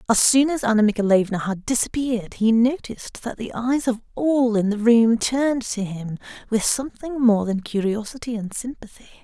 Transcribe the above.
As soon as Anna Mikhaïlovna had disappeared, he noticed that the eyes of all in the room turned to him with something more than curiosity and sympathy.